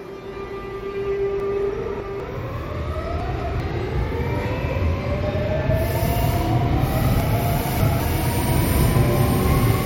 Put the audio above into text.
(no speech)